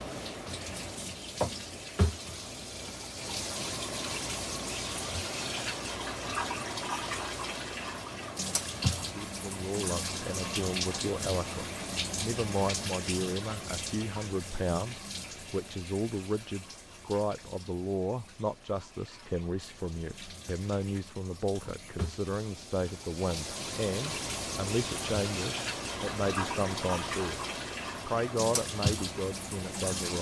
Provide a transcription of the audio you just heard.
With your eloquence. Never mind, my dear Emma, a few £100, which is all the rigid gripe of the law, not justice, can rest from you. Have no news from the Baltic, considering the state of the wind, and, unless it changes, it may be sometime soon. Pray God it may be good when it does arrive.